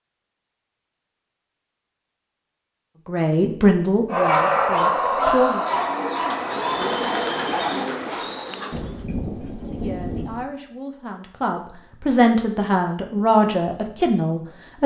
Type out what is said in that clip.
Gray, brindle, red, black, silver. The year the Irish Wolfhound Club presented the hound Roger of Kidnal, a